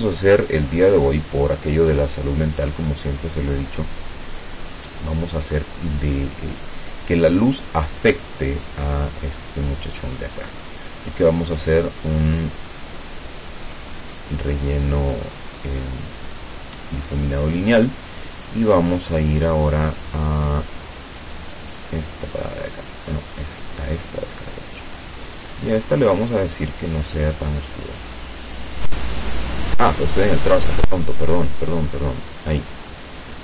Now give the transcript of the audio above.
Vamos a hacer el día de hoy, por aquello de la salud mental, como siempre se lo he dicho, vamos a hacer de que la luz afecte a este muchachón de acá, y que vamos a hacer un relleno difuminado lineal, y vamos a ir ahora a esta parada de acá, bueno, a esta de acá de hecho, y a esta le vamos a decir que no sea tan oscuro. Pues estoy en el trazo, perdón, ahí.